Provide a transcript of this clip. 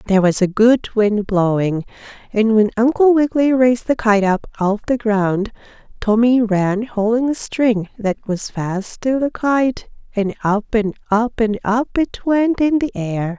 There was a good wind blowing, and when Uncle Wiggily raised the kite up off the ground, Tommy ran holding the string that was fast to the kite, and up and up and up it went in the air.